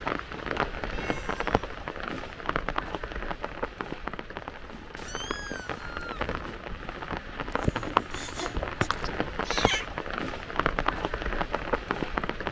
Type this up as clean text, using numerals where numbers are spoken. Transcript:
(no speech)